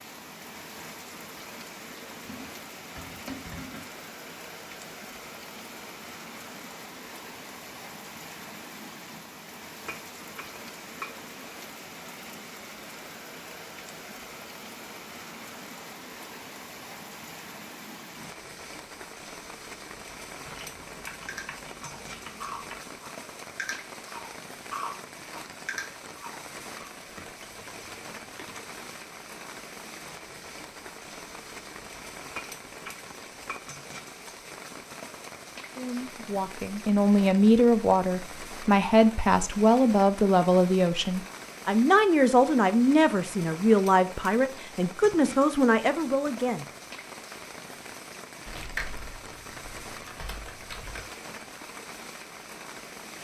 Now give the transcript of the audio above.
Walking in only a meter of water, my head passed well above the level of the ocean. I'm 9 years old and I've never seen a real live pirate, and goodness knows when I ever will again.